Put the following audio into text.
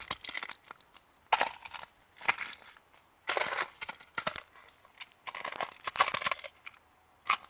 (no speech)